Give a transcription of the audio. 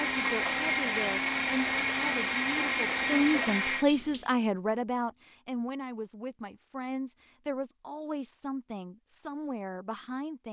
everywhere, and all the beautiful things and places I had read about. And when I was with my friends, there was always something, somewhere behind things